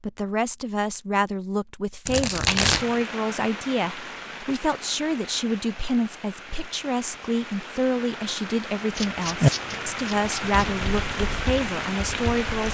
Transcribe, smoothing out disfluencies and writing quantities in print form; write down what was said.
but the rest of us rather looked with favor on the Story Girl's idea. We felt sure that she would do penance as picturesquely and thoroughly as she did everything else.